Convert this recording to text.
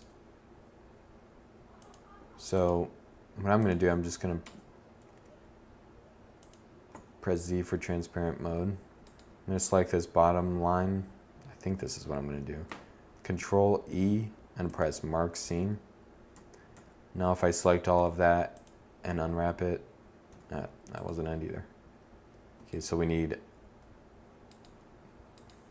So what I'm going to do, I'm just going to press Z for transparent mode. I'm going to select this bottom line. I think this is what I'm going to do. Control E and press mark scene. Now if I select all of that and unwrap it, that wasn't it either. Okay, so we need